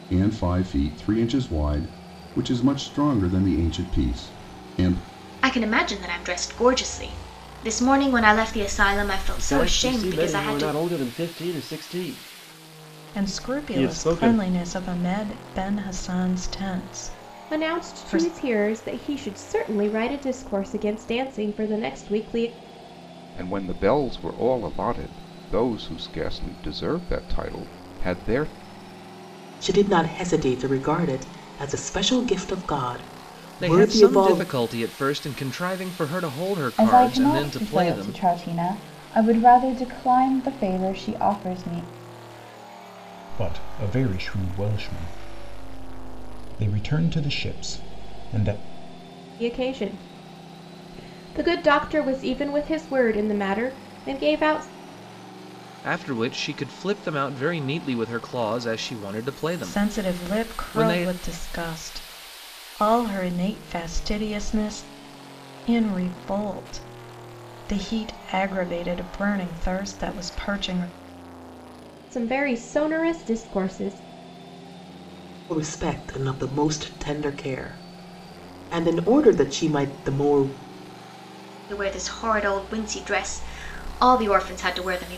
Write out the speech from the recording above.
and 5 feet 3 inches wide, which is much stronger than the ancient piece. Imp: I can imagine that I'm dressed gorgeously. This morning when I left the asylum I felt so ashamed because I had to... not older than 15 or 16. And scrupulous cleanliness of Ahmed Ben Hassan's tents announced to his hearers that he should certainly write a discourse against dancing for the next weekly. And when the bells were all allotted, those who scarcely deserved that title had their... She did not hesitate to regard it as a special gift of God. They had some difficulty at first in contriving for her to hold her cards and then to play them. As I cannot defer to Troutina, I would rather decline the favor she offers me. But a very shrewd Welshman. They returned to the ships, and at the occasion. The good doctor was even with his word in the matter, and gave out... After which she could flip them out very neatly with her claws as she wanted to play them. Sensitive lip curled with disgust. All her innate fastidiousness in revolt. The heat aggravated a burning thirst that was purging her. Some very sonorous discourses. Respect and of the most tender care. And in order that she might the more... to wear this horrid old wincey dress, all the orphans had to wear them.